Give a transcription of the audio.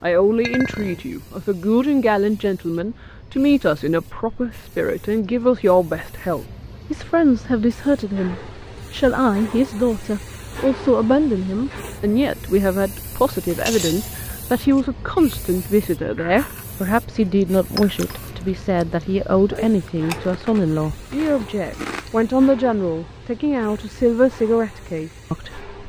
I only entreat you, as a good and gallant gentleman, to meet us in a proper spirit and give us your best help. His friends have deserted him. Shall I, his daughter, also abandon him? And yet we have had positive evidence that he was a constant visitor there. Perhaps he did not wish it to be said that he owed anything to a son-in-law. "Do you object?" went on the General, taking out a silver cigarette case.